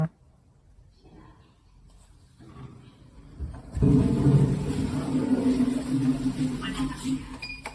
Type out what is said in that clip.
(no speech)